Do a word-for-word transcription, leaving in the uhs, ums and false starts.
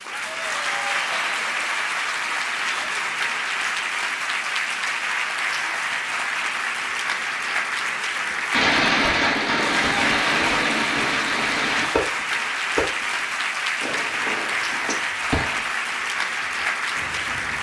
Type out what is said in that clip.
(no speech)